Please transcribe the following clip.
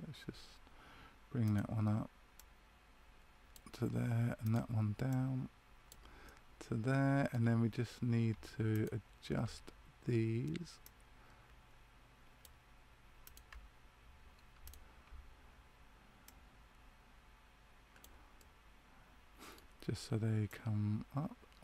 Let's just bring that one up to there and that one down to there, and then we just need to adjust these. Just so they come up